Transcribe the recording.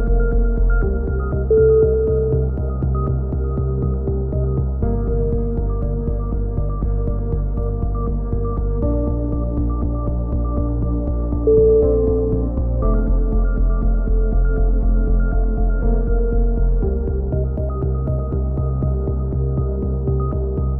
(no speech)